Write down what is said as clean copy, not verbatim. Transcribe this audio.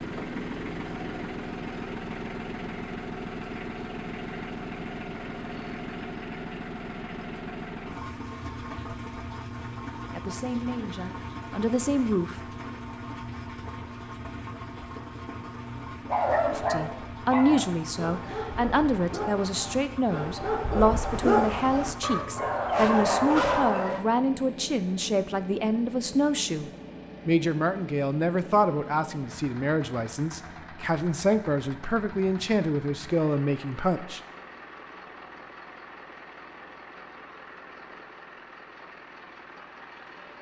At the same manger, under the same roof. 50, unusually so, and under it there was a straight nose, lost between the hairless cheeks, that in a smooth curve ran into a chin shaped like the end of a snowshoe. Major Martingale never thought about asking to see the marriage license. Captain Cinquebars was perfectly enchanted with her skill in making punch.